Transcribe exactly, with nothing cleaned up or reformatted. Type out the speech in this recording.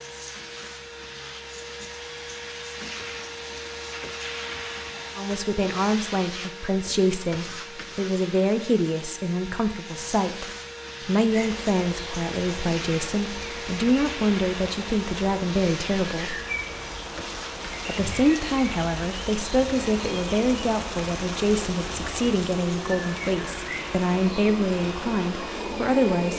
Almost within arm's length of Prince Jason, it was a very hideous and uncomfortable sight. "My young friends," quietly replied Jason, "I do not wonder that you think the dragon very terrible." At the same time, however, they spoke as if it were very doubtful whether Jason would succeed in getting the golden fleece. Then I am favorably inclined, for otherwise